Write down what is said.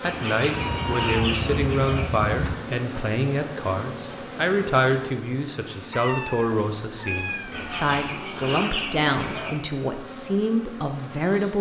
At night, when they were sitting around the fire and playing at cards, I retired to view such a Salvatore Rosa scene. Sides slumped down into what seemed a veritable